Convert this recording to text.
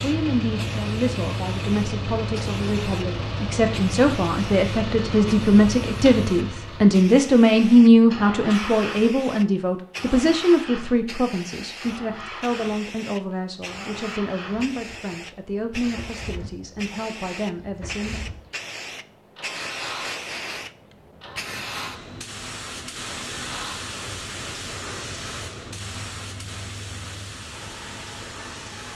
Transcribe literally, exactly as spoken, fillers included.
William indeed cared little about the domestic politics of the Republic, except in so far as they affected his diplomatic activities. And in this domain he knew how to employ able and devoted. The position of the three provinces, Utrecht, Gelderland and Overijssel, which had been overrun by the French at the opening of hostilities and held by them ever since,